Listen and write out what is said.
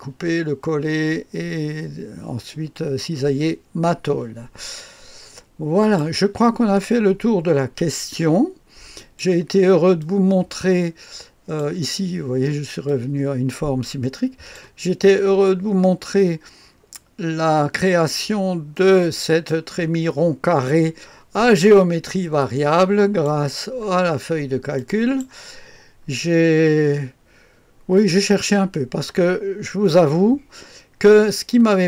couper, le coller et ensuite cisailler ma tôle. Voilà, je crois qu'on a fait le tour de la question. J'ai été heureux de vous montrer, ici, vous voyez, je suis revenu à une forme symétrique. J'étais heureux de vous montrer la création de cette trémie rond carré à géométrie variable grâce à la feuille de calcul. J'ai cherché un peu parce que je vous avoue que ce qui m'avait